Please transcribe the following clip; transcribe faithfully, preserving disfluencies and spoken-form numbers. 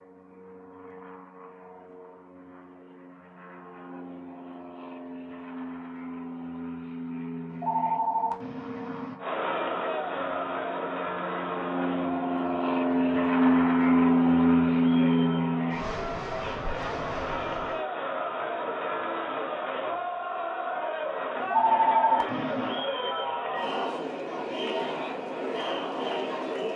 (no speech)